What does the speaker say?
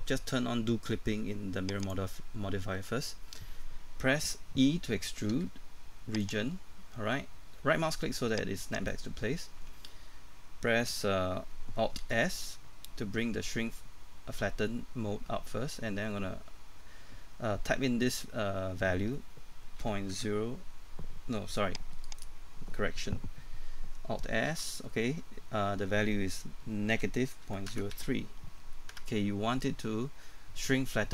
just turn on do clipping in the mirror modifier first. Press E to extrude region. Alright, right mouse click so that it snaps back to place. Press Alt S to bring the shrink flatten mode up first, and then I'm gonna type in this value 0.0. No, sorry, correction. Alt S. Okay, the value is -0.03. Okay, you want it to shrink flatten